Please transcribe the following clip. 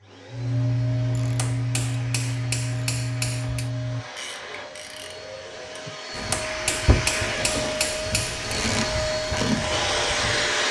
(no speech)